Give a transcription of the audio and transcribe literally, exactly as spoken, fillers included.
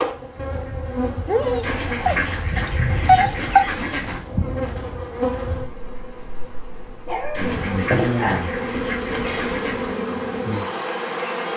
(no speech)